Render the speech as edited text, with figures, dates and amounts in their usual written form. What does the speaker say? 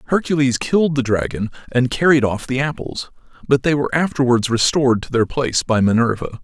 Hercules killed the dragon and carried off the apples, but they were afterwards restored to their place by Minerva.